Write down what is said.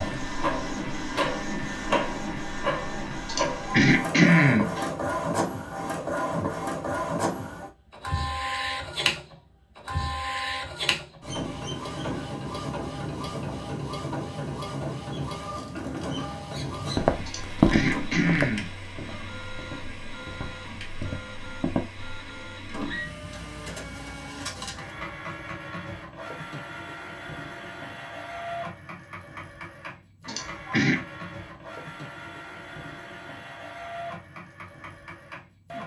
(no speech)